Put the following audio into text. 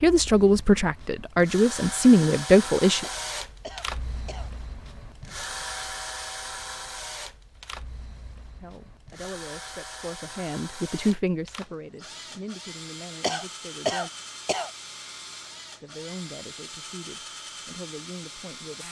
Here the struggle was protracted, arduous, and seemingly of doubtful issue. Delaware stretched forth a hand, with the two fingers separated, and indicating the manner in which they were dancing of their own bed as they proceeded, until they gained a point where the